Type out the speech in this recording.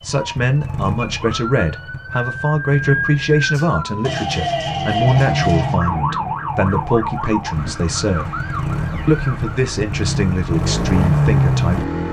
Such men are much better read, have a far greater appreciation of art and literature, and more natural refinement than the porky patrons they serve. Looking for this interesting little extreme thinker type?